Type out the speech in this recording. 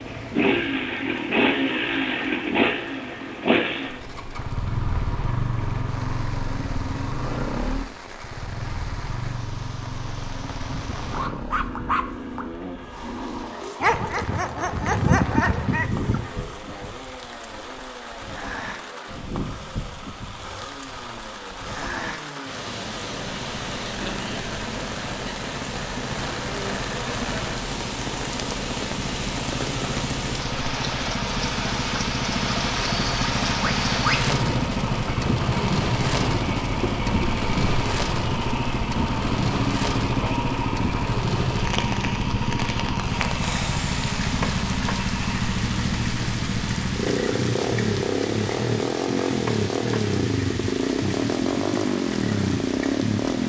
(no speech)